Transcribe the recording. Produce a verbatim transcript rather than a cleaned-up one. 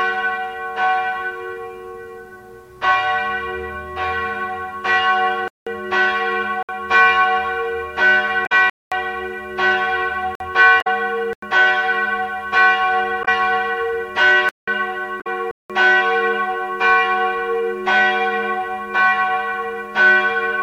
(no speech)